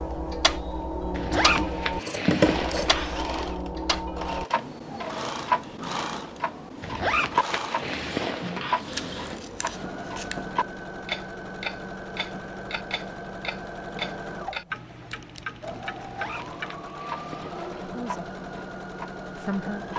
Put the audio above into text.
Somehow